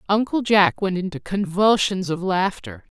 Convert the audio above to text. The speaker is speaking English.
Uncle Jack went into convulsions of laughter.